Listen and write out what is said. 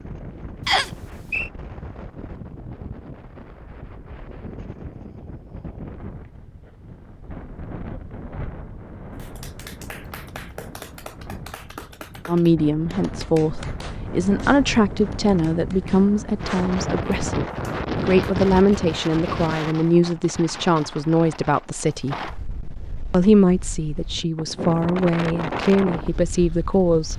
Our medium, henceforth, is an unattractive tenor that becomes at times aggressive. Great were the lamentation and the cry when the news of this mischance was noised about the city. Well he might see that she was far away, and clearly he perceived the cause.